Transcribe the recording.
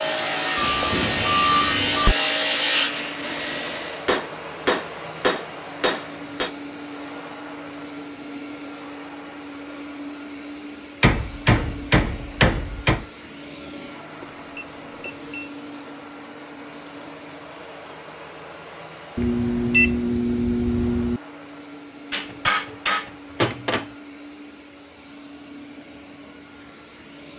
(no speech)